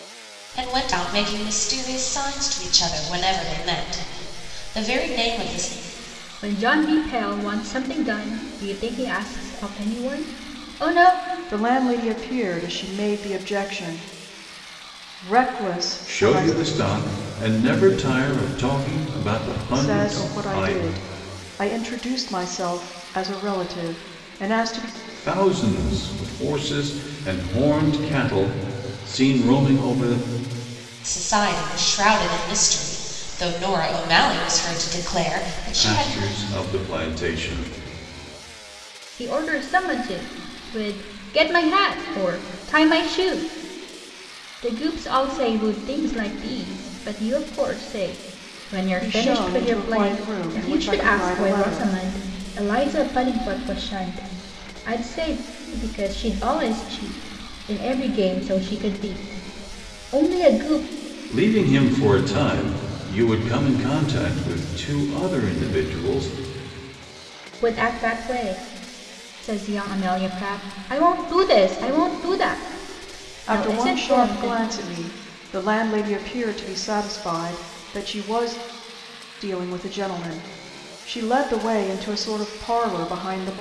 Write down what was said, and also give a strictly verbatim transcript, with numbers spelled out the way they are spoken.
and went out making mysterious signs to each other whenever they met. The very name of this... When John B. Pale wants something done, do you think he asks of anyone? Oh no! The landlady appeared as she made the objection. Reckless. Show you the stock, and never tire of talking about the hundreds of what I did. I introduced myself as a relative, and asked to be... Thousands of horses and horned cattle seen roaming over the... Society was shrouded in mystery, though Nora O'Malley was heard to declare that she had... Pastures of the plantation. He orders someone to, with, get my hat, or tie my shoe. The groups all say rude things like these, but you of course say, when you're Be finished with your play, if you should ask why Rosamond, Eliza Puddingfoot was shunned, I'd say because she'd always cheat in every game so she could beat. Only a goop. Leaving him for a time, you would come in contact with two other individuals. Would act that way, says young Amelia Pratt. I won't do this, I won't do that. After no, one sharp glance at me, the landlady appeared to be satisfied that she was dealing with a gentleman. She led the way into a sort of parlor behind the